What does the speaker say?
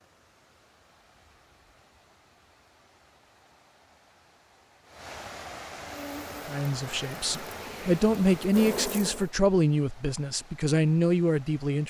Kinds of shapes. I don't make any excuse for troubling you with business, because I know you are deeply interested.